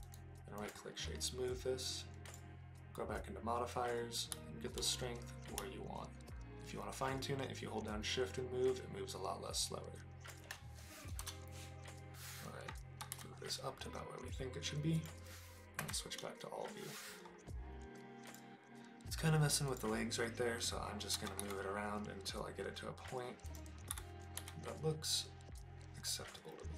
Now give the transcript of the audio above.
Then right click Shade Smooth this, go back into modifiers, and get the strength where you want. If you want to fine tune it, if you hold down Shift and move, it moves a lot less slower. Alright, move this up to about where we think it should be, and switch back to all view. It's kind of messing with the legs right there, so I'm just going to move it around until I get it to a point that looks acceptable to me.